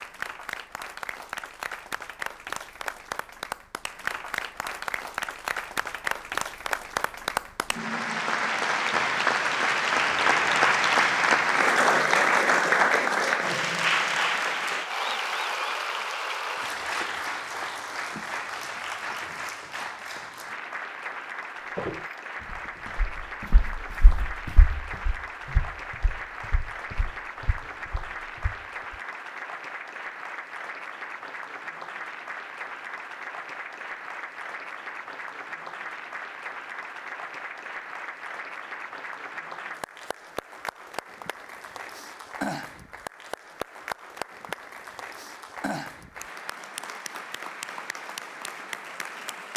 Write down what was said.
(no speech)